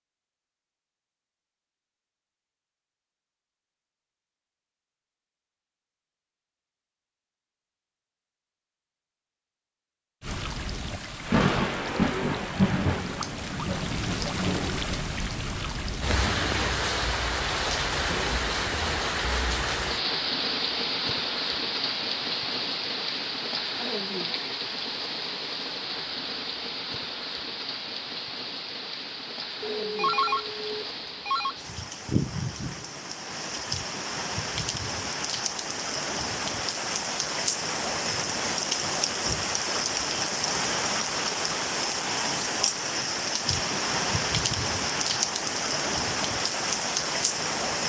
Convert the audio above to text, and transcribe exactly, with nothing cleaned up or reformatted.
(no speech)